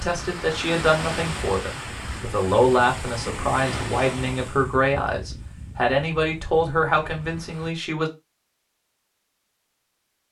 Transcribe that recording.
protested that she had done nothing for them, with a low laugh and a surprised widening of her gray eyes. Had anybody told her how convincingly she was